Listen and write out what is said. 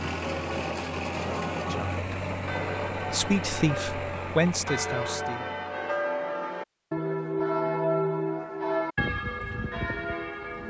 Sweet thief, whence didst thou steal?